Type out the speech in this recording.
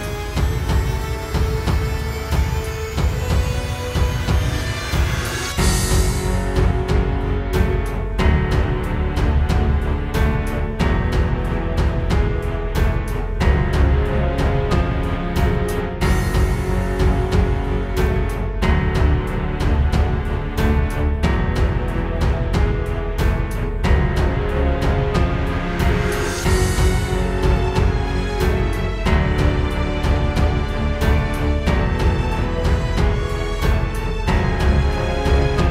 (no speech)